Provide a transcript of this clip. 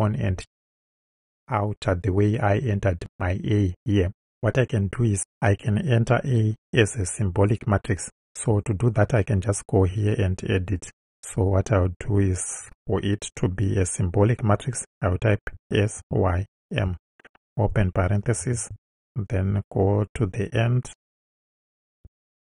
on and out the way I entered my A here. What I can do is I can enter A as a symbolic matrix. So to do that, I can just go here and edit. So what I'll do is, for it to be a symbolic matrix, I'll type SYM, open parenthesis, then go to the end,